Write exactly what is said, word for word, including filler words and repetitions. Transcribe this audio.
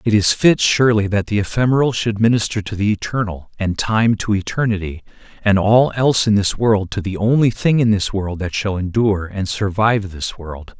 It is fit surely that the ephemeral should minister to the eternal, and time to eternity, and all else in this world to the only thing in this world that shall endure and survive this world.